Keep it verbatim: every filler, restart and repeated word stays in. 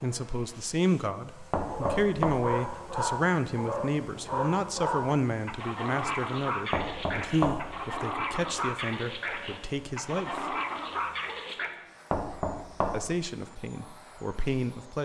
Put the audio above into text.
And suppose the same God, who carried him away to surround him with neighbors who will not suffer one man to be the master of another, and he, if they could catch the offender, would take his life. Cessation of pain, or pain of pleasure.